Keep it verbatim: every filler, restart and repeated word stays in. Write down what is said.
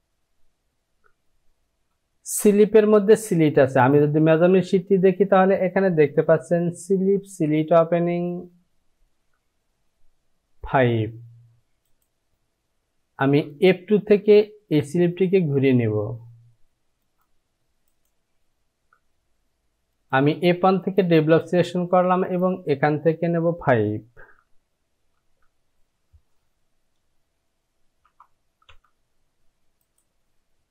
স্লিপের মধ্যে স্লিট আছে। আমি যদি মেজারমেন্ট শিটটি দেখি তাহলে এখানে দেখতে পাচ্ছেন স্লিপ, স্লিট ওপেনিং ফাইভ। আমি এফ টু থেকে এই স্লিপটিকে ঘুরিয়ে নেব। আমি এফ ওয়ান থেকে ডেভেলপ সিলেকশন করলাম এবং এখান থেকে নেব ফাইভ।